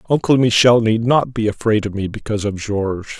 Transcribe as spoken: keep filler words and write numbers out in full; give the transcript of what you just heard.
Uncle Michel need not be afraid of me because of Georges.